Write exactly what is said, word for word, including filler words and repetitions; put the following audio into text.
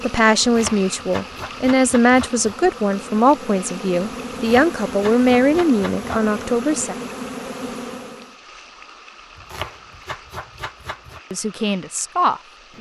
The passion was mutual, and as the match was a good one from all points of view, the young couple were married in Munich on October second. Who came to scoff.